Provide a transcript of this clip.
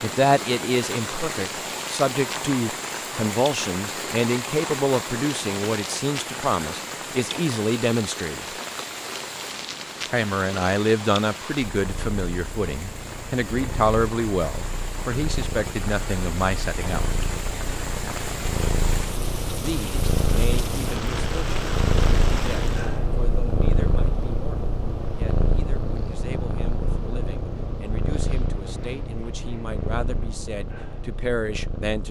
but that it is imperfect, subject to convulsions, and incapable of producing what it seems to promise, is easily demonstrated. Kramer and I lived on a pretty good familiar footing, and agreed tolerably well, for he suspected nothing of my setting out. These may even for though neither might be mortal, yet either would disable him from living, and reduce him to a state in which he might rather be said to perish than to